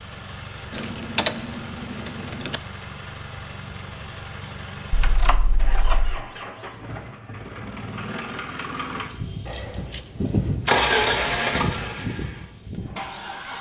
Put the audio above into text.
(no speech)